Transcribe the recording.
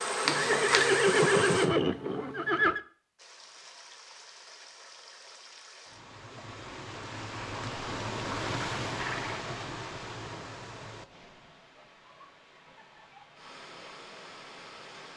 (no speech)